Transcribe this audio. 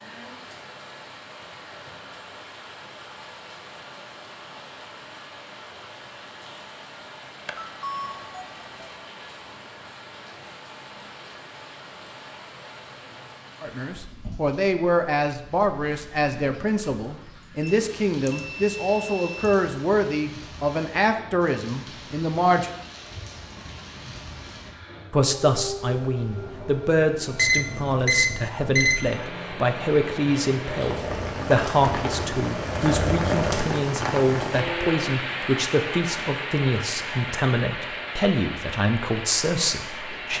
Partners, for they were as barbarous as their principal. In this kingdom, this also occurs worthy of an asterism in the margin. 'Twas thus, I ween, the birds of Stymphales to heaven fled, by Heracles impelled, the Harpies too, whose reeking pinions hold that poison which the feast of Phineus contaminate. Tell you that I am called Circe,